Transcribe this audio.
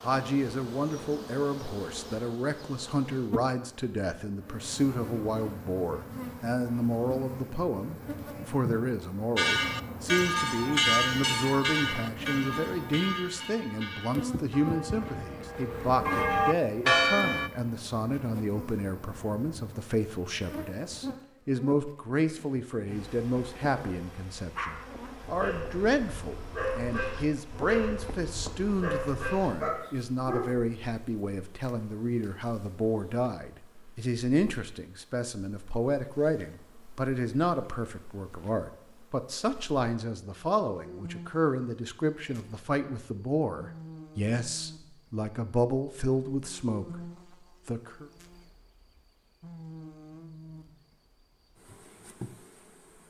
Haji is a wonderful Arab horse that a reckless hunter rides to death in the pursuit of a wild boar. And the moral of the poem, for there is a moral, seems to be that an absorbing passion is a very dangerous thing and blunts the human sympathies. A Bacchic day is charming, and the sonnet on the open-air performance of the faithful shepherdess is most gracefully phrased and most happy in conception. Are dreadful, and his brains festooned the thorn is not a very happy way of telling the reader how the boar died. It is an interesting specimen of poetic writing, but it is not a perfect work of art. But such lines as the following, which occur in the description of the fight with the boar, yes, like a bubble filled with smoke, the